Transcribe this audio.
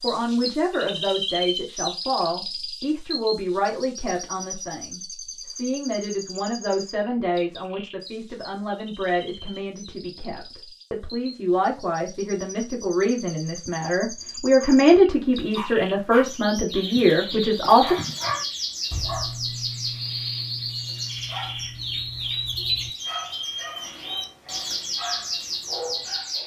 For on whichever of those days it shall fall, Easter will be rightly kept on the same, seeing that it is one of those 7 days on which the Feast of Unleavened Bread is commanded to be kept. If it please you likewise to hear the mystical reason in this matter, we are commanded to keep Easter in the first month of the year, which is also...